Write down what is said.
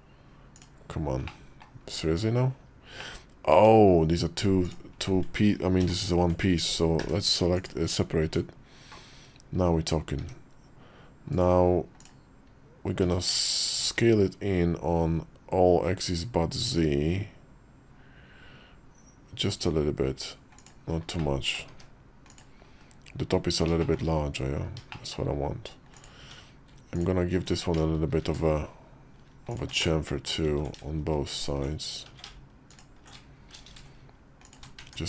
Come on. Seriously now? Oh, these are two piece. I mean, this is a one piece. So let's select separate it. Now we're talking. Now we're gonna scale it in on all axes but Z. Just a little bit, not too much. The top is a little bit larger, yeah. That's what I want. I'm gonna give this one a little bit of a chamfer too on both sides.